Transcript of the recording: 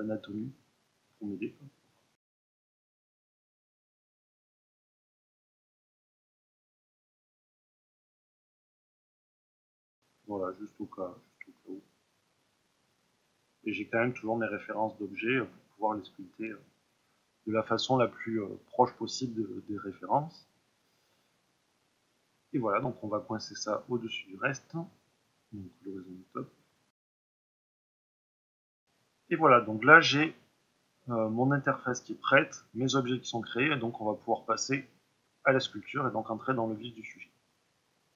Anatomie pour m'aider. Voilà, juste au cas où. Et j'ai quand même toujours mes références d'objets pour pouvoir les sculpter de la façon la plus proche possible des références. Et voilà, donc on va coincer ça au-dessus du reste. Donc l'horizon du top. Et voilà, donc là j'ai mon interface qui est prête, mes objets qui sont créés, et donc on va pouvoir passer à la sculpture et donc entrer dans le vif du sujet.